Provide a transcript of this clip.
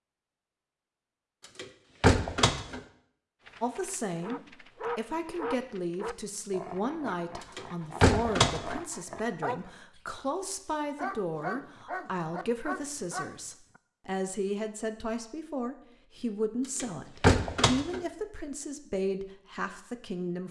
All the same, if I can get leave to sleep one night on the floor of the princess' bedroom, close by the door, I'll give her the scissors. As he had said twice before, he wouldn't sell it, even if the princess bade half the kingdom